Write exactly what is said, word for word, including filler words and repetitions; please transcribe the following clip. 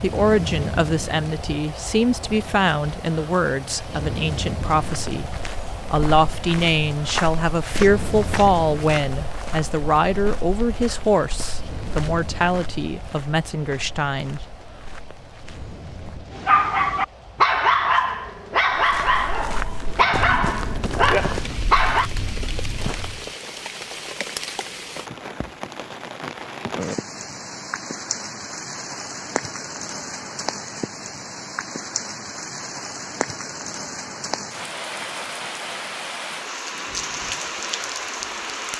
The origin of this enmity seems to be found in the words of an ancient prophecy. A lofty name shall have a fearful fall when, as the rider over his horse, the mortality of Metzengerstein.